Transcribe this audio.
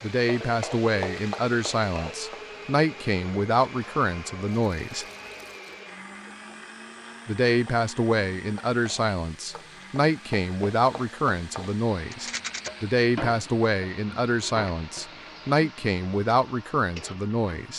The day passed away in utter silence. Night came without recurrence of the noise. The day passed away in utter silence. Night came without recurrence of the noise. The day passed away in utter silence. Night came without recurrence of the noise.